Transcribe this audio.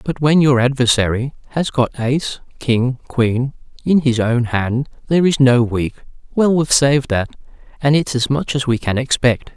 But when your adversary has got ace, king, queen in his own hand, there is no weak. Well, we've saved that, and it's as much as we can expect.